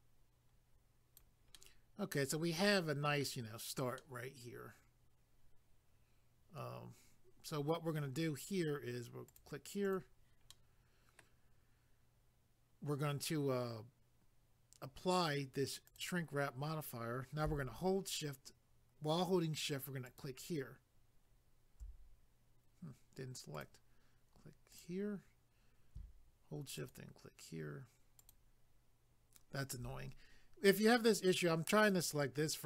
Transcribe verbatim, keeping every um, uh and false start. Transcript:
Okay, so we have a nice, you know, start right here. Um, so what we're going to do here is we'll click here. We're going to uh, apply this shrink wrap modifier. Now we're going to hold shift. While holding shift, we're going to click here. Hmm, didn't select. Click here. Hold shift and click here. That's annoying. If you have this issue, I'm trying to select this